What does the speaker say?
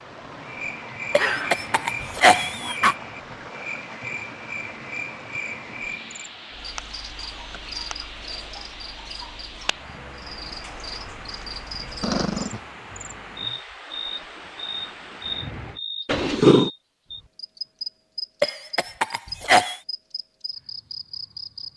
(no speech)